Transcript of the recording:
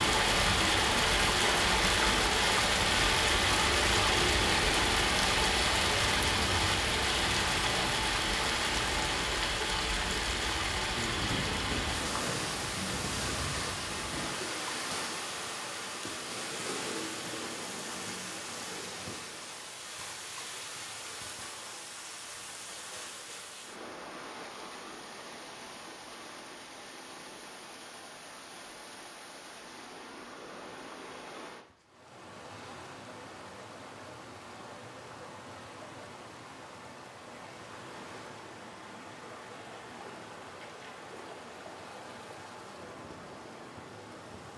(no speech)